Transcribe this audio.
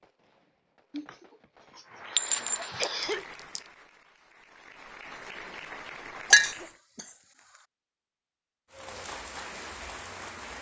(no speech)